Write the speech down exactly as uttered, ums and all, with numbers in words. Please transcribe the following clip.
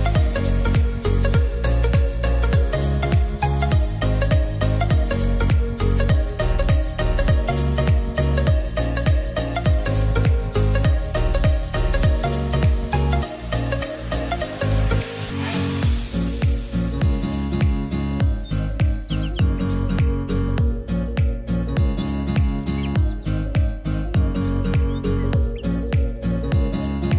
(no speech)